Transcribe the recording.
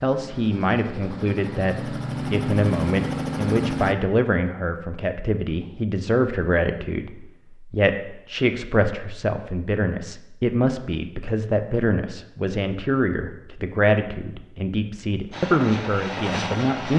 Else he might have concluded that, if in a moment in which by delivering her from captivity he deserved her gratitude, yet she expressed herself in bitterness, it must be because that bitterness was anterior to the gratitude and deep-seated. Never meet her again, but not